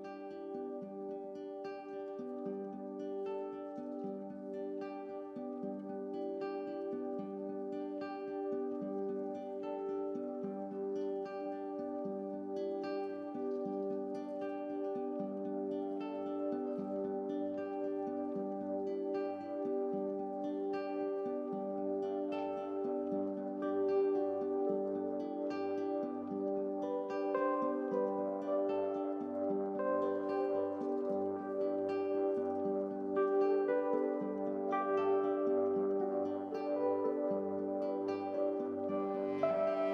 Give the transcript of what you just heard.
(no speech)